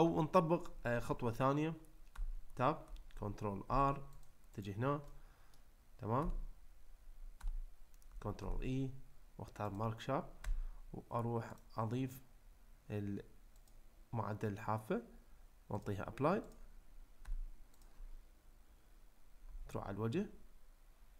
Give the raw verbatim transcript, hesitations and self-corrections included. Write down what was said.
او نطبق خطوة ثانية، تاب كنترول ار تجي هنا تمام، كنترول اي واختار مارك شاب واروح اضيف معدل الحافة واعطيها ابلاي، تروح على الوجه